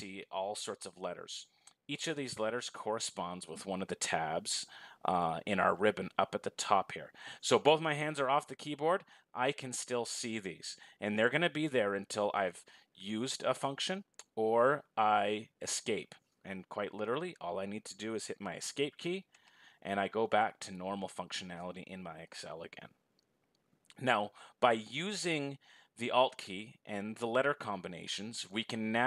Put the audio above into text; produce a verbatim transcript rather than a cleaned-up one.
see all sorts of letters. Each of these letters corresponds with one of the tabs uh, in our ribbon up at the top here. So both my hands are off the keyboard. I can still see these, and they're going to be there until I've used a function or I escape. And quite literally, all I need to do is hit my escape key, and I go back to normal functionality in my Excel again. Now, by using the Alt key and the letter combinations, we can now